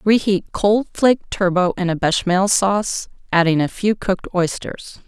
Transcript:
Reheat cold flake turbot in a bechamel sauce, adding a few cooked oysters.